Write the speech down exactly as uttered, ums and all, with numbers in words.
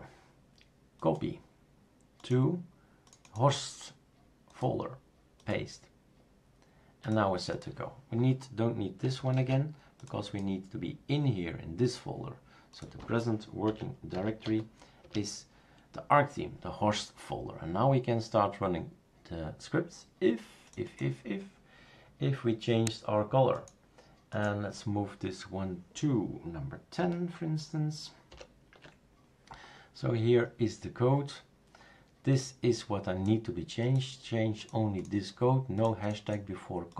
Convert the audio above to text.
copy to host folder, paste. And now we're set to go. We need don't need this one again because we need to be in here in this folder. So the present working directory is the ArcTeam, the host folder. And now we can start running the scripts if, if, if, if, if we changed our color. And let's move this one to number ten, for instance. So here is the code. This is what I need to be changed. Change only this code, no hashtag before